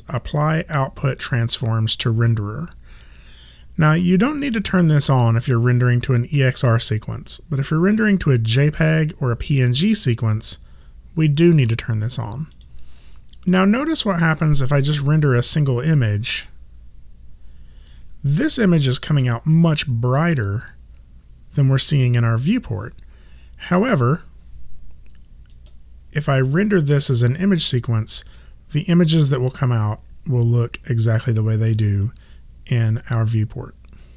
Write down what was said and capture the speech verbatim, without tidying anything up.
Apply Output Transforms to Renderer. Now, you don't need to turn this on if you're rendering to an E X R sequence, but if you're rendering to a JPEG or a P N G sequence, we do need to turn this on. Now notice what happens if I just render a single image. This image is coming out much brighter than we're seeing in our viewport. However, if I render this as an image sequence, the images that will come out will look exactly the way they do in our viewport.